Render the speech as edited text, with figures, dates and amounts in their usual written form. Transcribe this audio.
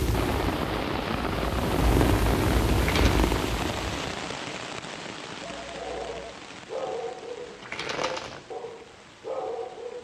(no speech)